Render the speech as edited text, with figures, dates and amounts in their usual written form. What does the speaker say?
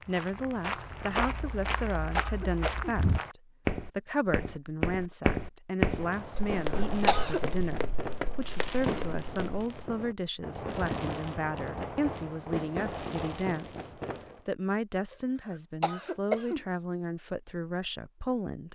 Nevertheless, the house of l'Estorade had done its best. The cupboards had been ransacked, and its last man beaten up for the dinner, which was served to us on old silver dishes, blackened and battered. Nancy was leading us a giddy dance. That my destined husband was slowly travelling on foot through Russia, Poland,